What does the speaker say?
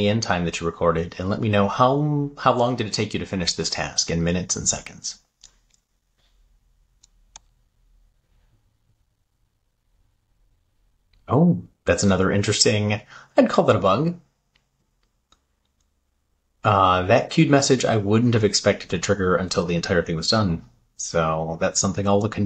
end time that you recorded and let me know how long did it take you to finish this task in minutes and seconds. Oh, that's another interesting, I'd call that a bug. That queued message I wouldn't have expected to trigger until the entire thing was done. So that's something I'll look into.